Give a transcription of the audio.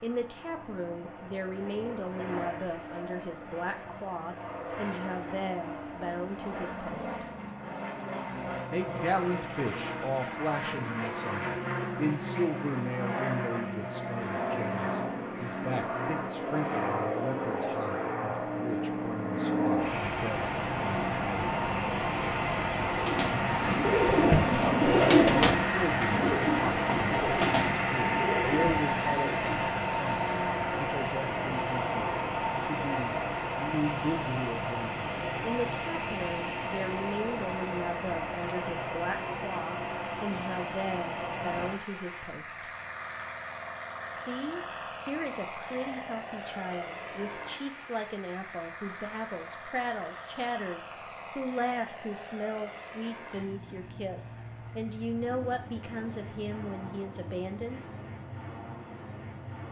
In the tap room, there remained only Mabeuf under his black cloth, and Javert bound to his post. 8 gallant fish, all flashing in the sun, in silver nail inlaid with scarlet gems, his back thick sprinkled as a leopard's hide, with rich brown spots and belly. In the tap room, there remained only Mabeuf under his black cloth, and Javert bound to his post. See, here is a pretty healthy child, with cheeks like an apple, who babbles, prattles, chatters, who laughs, who smells sweet beneath your kiss. And do you know what becomes of him when he is abandoned?